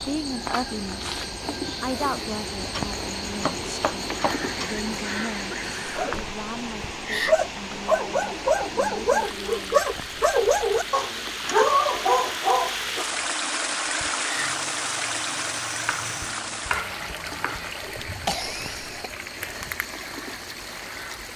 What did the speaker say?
Being an ugliness, I doubt whether it had any wings. Wings or no, it ran like fish and the lion,